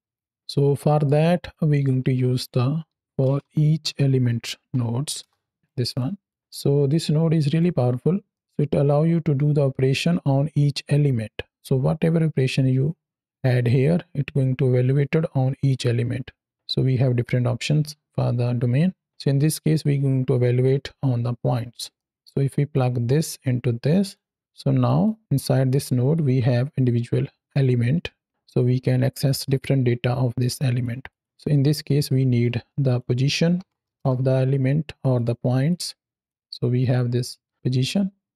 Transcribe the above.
So for that, we're going to use the for each element nodes, this one. So this node is really powerful. So it allows you to do the operation on each element. So whatever operation you add here, it's going to evaluate it on each element. So we have different options for the domain. So in this case, we're going to evaluate on the points. So if we plug this into this, so now inside this node, we have individual element. So we can access different data of this element. So in this case, we need the position of the element or the points. So we have this position.